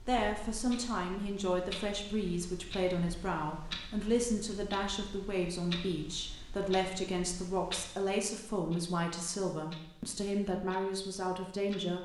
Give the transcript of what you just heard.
There, for some time, he enjoyed the fresh breeze which played on his brow, and listened to the dash of the waves on the beach, that left against the rocks a lace of foam as white as silver. It was to him that Marius was out of danger,